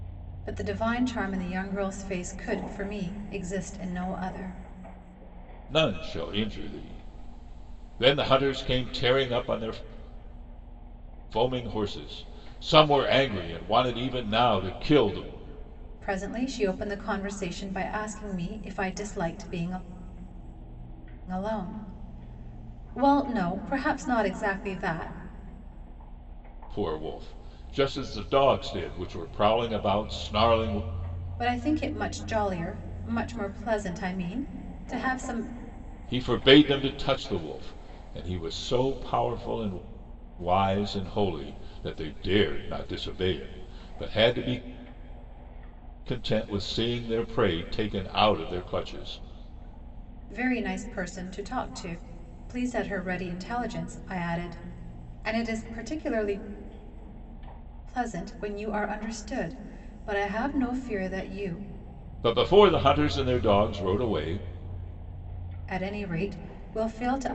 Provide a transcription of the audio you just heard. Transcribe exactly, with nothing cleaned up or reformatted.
But the divine charm in the young girl's face could, for me, exist in no other. None shall injure thee. Then the hunters came tearing up on their foaming horses. Some were angry and wanted even now to kill them. Presently she opened the conversation by asking me if I disliked being alone. Well, no, perhaps not exactly that. Poor wolf, just as the dogs did, which were prowling about, snarling. But I think it much jollier, much more pleasant, I mean, to have some... He forbade them to touch the wolf, and he was so powerful and wise and holy that they dared not disobey him, but had to be content with seeing their prey taken out of their clutches. Very nice person to talk to. Pleased at her ready intelligence, I added. And it is particularly pleasant when you are understood, but I have no fear that you... But before the hunters and their dogs rode away, at any rate, will fail to